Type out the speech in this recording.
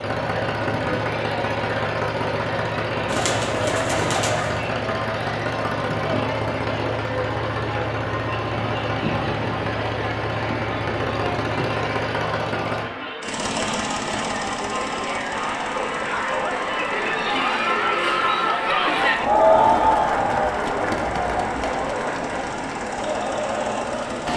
(no speech)